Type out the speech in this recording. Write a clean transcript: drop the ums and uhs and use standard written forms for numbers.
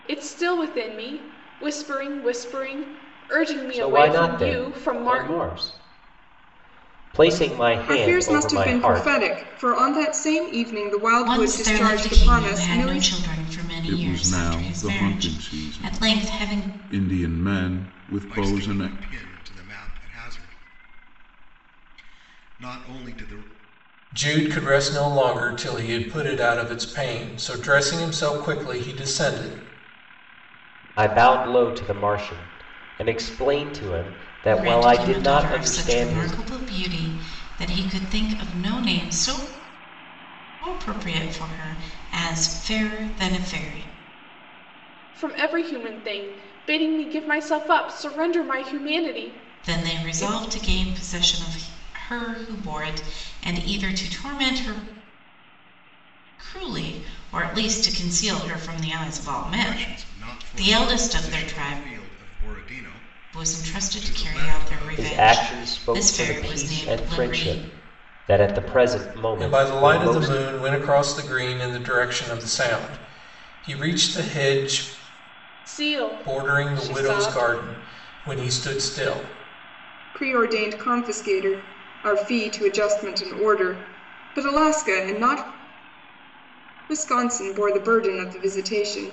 It's still within me, whispering, urging me away from you, from Martin. Yours? Placing my hand over my heart. Our fears must have been prophetic, for on that same evening the wildwood discharged upon us nearly children for many years after his marriage. It was now the hunting season. At length, having Indian men with bows and arrows to the mount at hazard. Not only did the Jude could rest no longer till he had put it out of its pain, so dressing himself quickly, he descended. I bowed low to the Martian, and explained to him that while I did not understand his remarkable beauty, that he could think of no name so appropriate for her as fairer than a fairy. From every human thing, bidding me give myself up, surrender my humanity. Then they resolved to gain possession of her who bore it, and either to torment her cruelly, or at least to conceal her from the eyes of all men. The eldest of their tribe was entrusted to carry out their revenge. His actions spoke for the peace and friendship that at the present moment. And by the light of the moon went across the green in the direction of the sound. He reached the hedge bordering the widow's garden when he stood still. Preordained confiscator, our fee to adjustment and order, but Alaska and not Wisconsin bore the burden of the visitation.